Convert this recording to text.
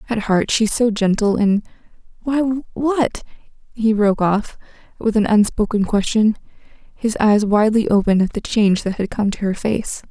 At heart, she's so gentle and... Why, what? He broke off, with an unspoken question, his eyes widely open at the change that had come to her face.